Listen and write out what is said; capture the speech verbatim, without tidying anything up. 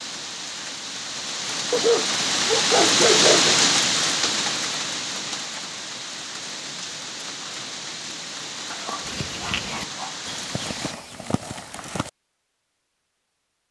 (no speech)